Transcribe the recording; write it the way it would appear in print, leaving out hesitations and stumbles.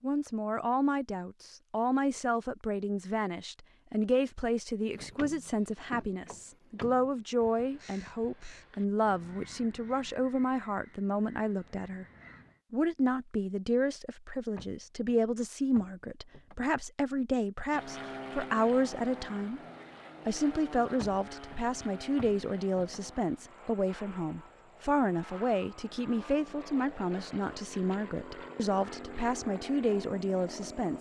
Once more all my doubts, all my self-upbraidings vanished, and gave place to the exquisite sense of happiness, the glow of joy and hope and love which seemed to rush over my heart the moment I looked at her. Would it not be the dearest of privileges to be able to see Margaret, perhaps every day, perhaps for hours at a time? I simply felt resolved to pass my 2 days' ordeal of suspense away from home, far enough away to keep me faithful to my promise not to see Margaret. Resolved to pass my 2 days' ordeal of suspense